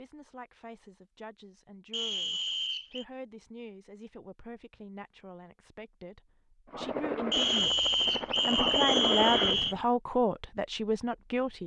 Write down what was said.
business-like faces of judges and jurors, who heard this news as if it were perfectly natural and expected. She grew indignant and proclaimed loudly to the whole court that she was not guilty